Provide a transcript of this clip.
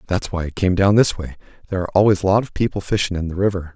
That's why I came down this way. There are always a lot of people fishing in the river.